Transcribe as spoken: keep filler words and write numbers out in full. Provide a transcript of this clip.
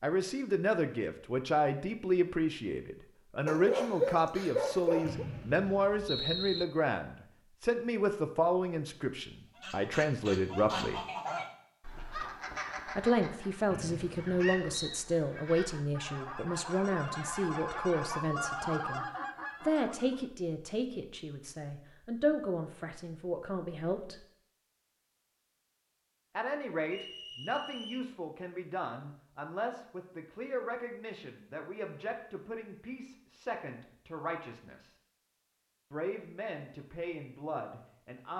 I received another gift, which I deeply appreciated. An original copy of Sully's Memoirs of Henry Legrand, sent me with the following inscription. I translated roughly. At length he felt as if he could no longer sit still, awaiting the issue, but must run out and see what course events had taken. There, take it, dear, take it, she would say, and don't go on fretting for what can't be helped. At any rate, nothing useful can be done unless with the clear recognition that we object to putting peace second to righteousness. Brave men to pay in blood, and